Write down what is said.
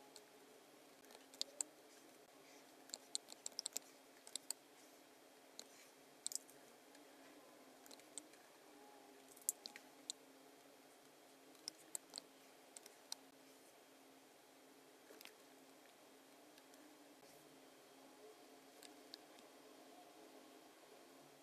(no speech)